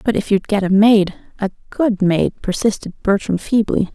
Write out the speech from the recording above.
But if you'd get a maid, a good maid, persisted Bertram feebly.